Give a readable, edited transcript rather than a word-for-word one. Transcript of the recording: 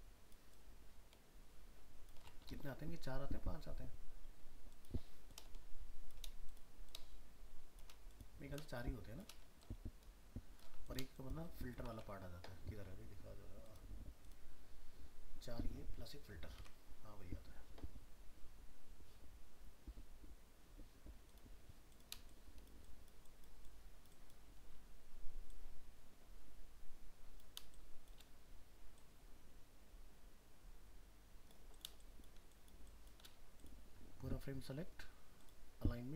कितने आते हैं? 4 आते हैं, 5 आते हैं? मेरे ख्याल से 4 ही होते हैं ना। और एक का बंदा फिल्टर वाला पार्ट आ जाता है। किधर है भी दिखा दो। 4 ये प्लस एक फिल्टर, हाँ वही आता है। पूरा फ्रेम सेलेक्ट, अलाइनमेंट